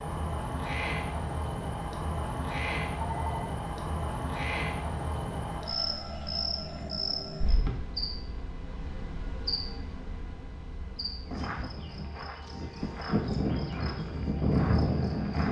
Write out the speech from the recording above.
(no speech)